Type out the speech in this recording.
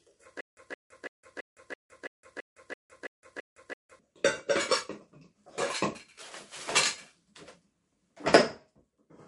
(no speech)